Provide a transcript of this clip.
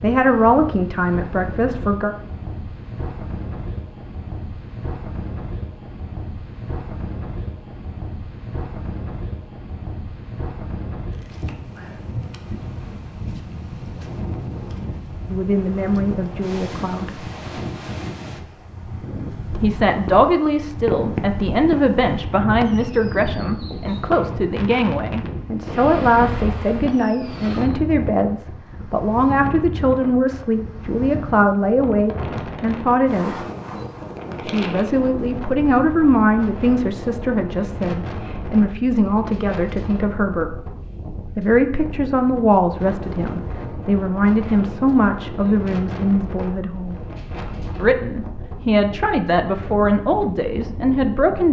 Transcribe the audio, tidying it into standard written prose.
They had a rollicking time at breakfast, within the memory of Julia Cloud. He sat doggedly still at the end of a bench behind Mr. Gresham and close to the gangway. And so at last they said good night and went to their beds, but long after the children were asleep, Julia Cloud lay awake and thought it out. She was resolutely putting out of her mind the things her sister had just said, and refusing altogether to think of Herbert. The very pictures on the walls rested him. They reminded him so much of the rooms in his boyhood home. Britain. He had tried that before in old days and had broken